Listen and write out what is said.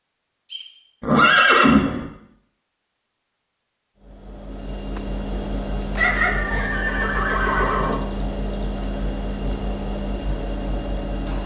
(no speech)